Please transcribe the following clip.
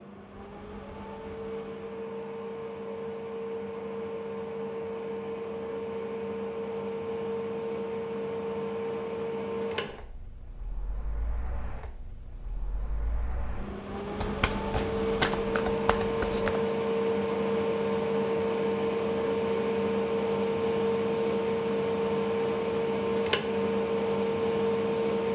(no speech)